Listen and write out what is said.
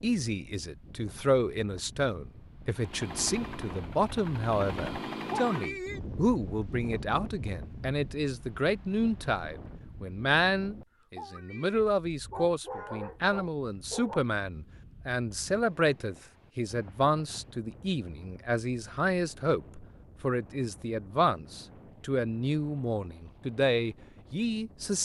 easy is it to throw in a stone? If it should sink to the bottom, however, tell me, who will bring it out again? And it is the great noontide, when man is in the middle of his course between animal and Superman, and celebrateth his advance to the evening as his highest hope, for it is the advance to a new morning. Today ye